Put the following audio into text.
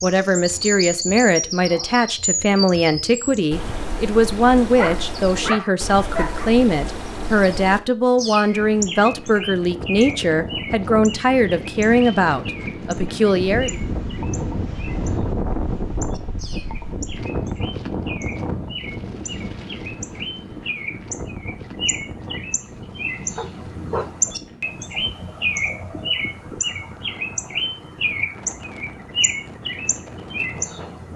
Whatever mysterious merit might attach to family antiquity, it was one which, though she herself could claim it, her adaptable, wandering, Weltbürgerliche nature had grown tired of caring about, a peculiarity.